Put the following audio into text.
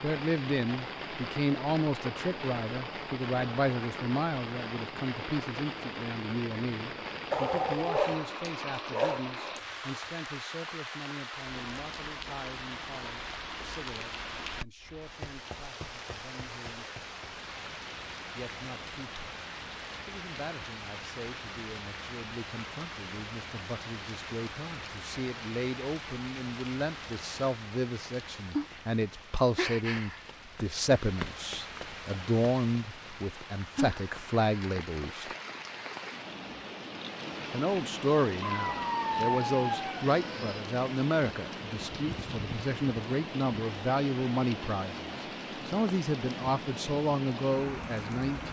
Bert lived in, became almost a trick rider. He could ride bicycles for miles that would have come to pieces instantly on the New Avenue. He took to washing his face after business and spent his surplus money upon remarkable ties and collars, cigarettes, and shorthand classics of Ben Hur and Yet Not People. It was embarrassing, I'd say, to be inexorably confronted with Mr. Butteridge's grey card, to see it laid open in relentless self-vivisection and its pulsating decepiments adorned with emphatic flag labels. An old story now. There was those Wright brothers out in America, disputes for the possession of a great number of valuable money prizes. Some of these had been offered so long ago as